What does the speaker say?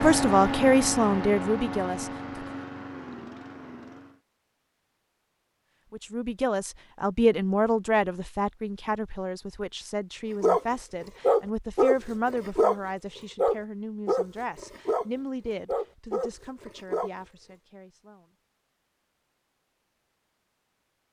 First of all, Carrie Sloan dared Ruby Gillis, which Ruby Gillis, albeit in mortal dread of the fat green caterpillars with which said tree was infested, and with the fear of her mother before her eyes if she should tear her new muslin dress, nimbly did, to the discomfiture of the aforesaid Carrie Sloan.